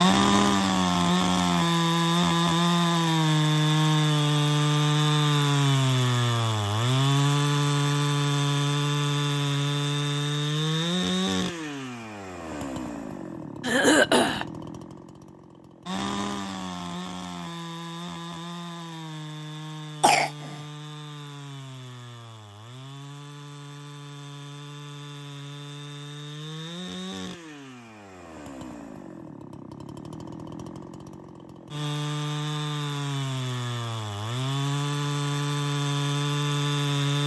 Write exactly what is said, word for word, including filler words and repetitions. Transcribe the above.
(no speech)